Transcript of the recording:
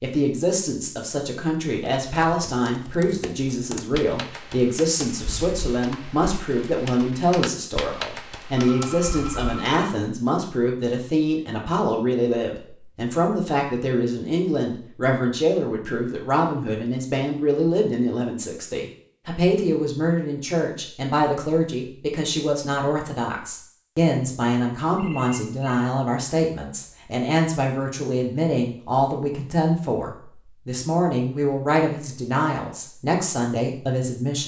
If the existence of such a country as Palestine proves that Jesus is real, the existence of Switzerland must prove that William Tell is historical, and the existence of an Athens must prove that Athene and Apollo really lived. And from the fact that there is an England, Reverend Shaler would prove that Robin Hood and his band really lived in 1160. Hypatia was murdered in church and by the clergy because she was not orthodox. Begins by an uncompromising denial of our statements, and ends by virtually admitting all that we contend for. This morning we will write of his denials, next Sunday of his admissions.